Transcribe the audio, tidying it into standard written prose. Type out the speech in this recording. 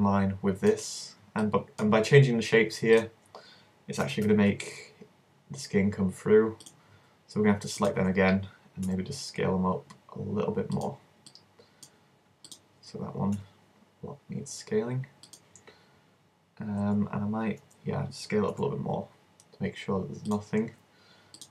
line with this, and by changing the shapes here, it's actually going to make the skin come through. So we're going to have to select them again and maybe just scale them up a little bit more. So that one needs scaling, and I might scale it up a little bit more to make sure that there's nothing